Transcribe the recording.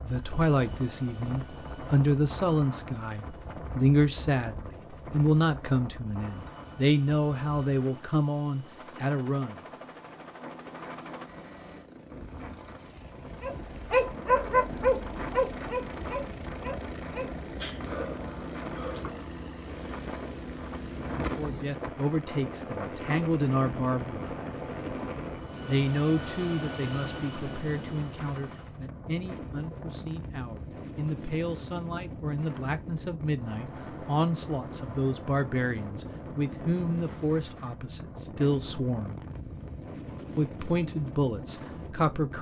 The twilight this evening, under the sullen sky, lingers sadly and will not come to an end. They know how they will come on at a run. Before death overtakes them, tangled in our barbed wire. They know too that they must be prepared to encounter at any unforeseen hour, in the pale sunlight or in the blackness of midnight, onslaughts of those barbarians with whom the forest opposite still swarmed. With pointed bullets, copper